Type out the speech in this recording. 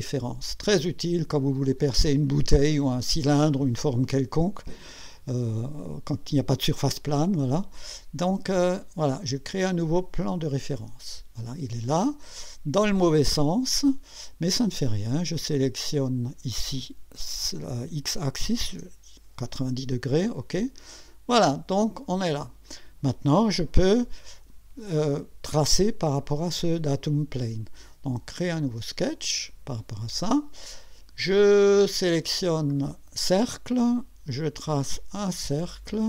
référence. Très utile quand vous voulez percer une bouteille ou un cylindre ou une forme quelconque, quand il n'y a pas de surface plane, voilà. Donc voilà, je crée un nouveau plan de référence. Voilà, il est là, dans le mauvais sens, mais ça ne fait rien. Je sélectionne ici la x-axis, 90 degrés, ok. Voilà, donc on est là. Maintenant, je peux tracer par rapport à ce datum plane. Donc, créer un nouveau sketch par rapport à ça. Je sélectionne cercle, je trace un cercle.